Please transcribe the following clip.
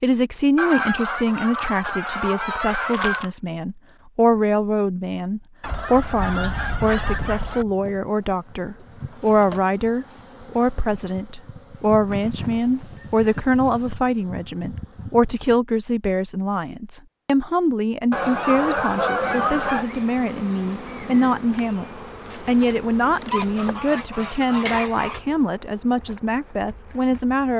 It is exceedingly interesting and attractive to be a successful businessman, or railroad man, or farmer, or a successful lawyer or doctor, or a writer, or a president, or a ranchman, or the colonel of a fighting regiment, or to kill grizzly bears and lions. I am humbly and sincerely conscious that this is a demerit in me and not in Hamlet, and yet it would not do me any good to pretend that I like Hamlet as much as Macbeth, when as a matter